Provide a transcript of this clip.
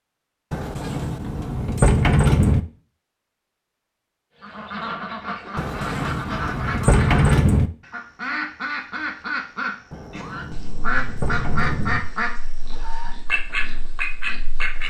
(no speech)